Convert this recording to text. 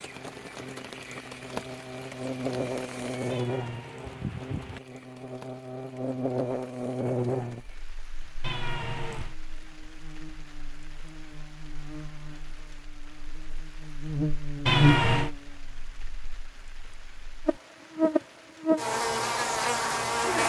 (no speech)